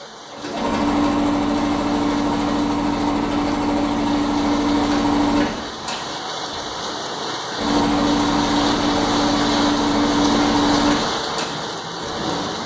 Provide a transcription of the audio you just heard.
(no speech)